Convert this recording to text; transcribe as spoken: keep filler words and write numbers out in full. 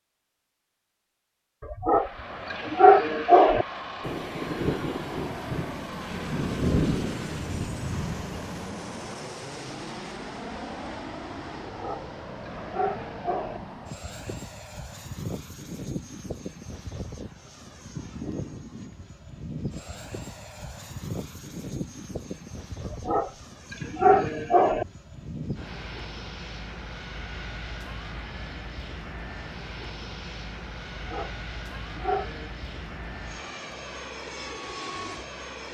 (no speech)